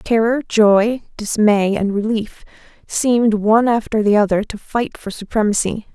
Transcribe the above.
Terror, joy, dismay, and relief seemed one after the other to fight for supremacy.